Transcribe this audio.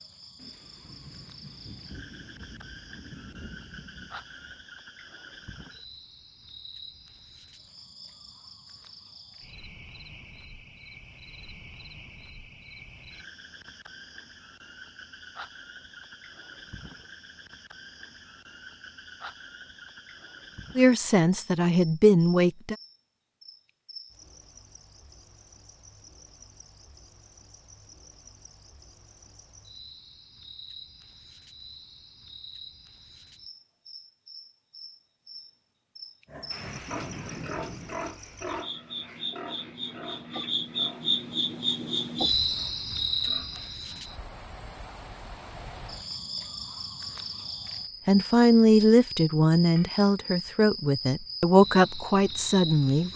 Clear sense that I had been waked up. And finally lifted one and held her throat with it. I woke up quite suddenly.